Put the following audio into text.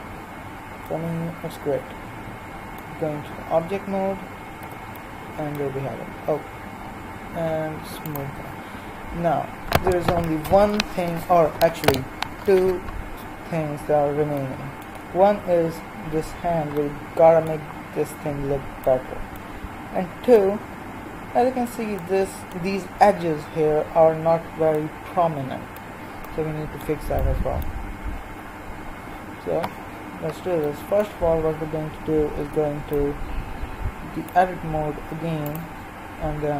Coming, it's great. Going to the object mode, and there we have it. Oh, and smooth that. Now there is only one thing, or actually two things that are remaining. One is this hand. We gotta make this thing look better, and two, as you can see, these edges here are not very prominent, so we need to fix that as well. So let's do this. First of all, what we're going to do is going to the edit mode again, and then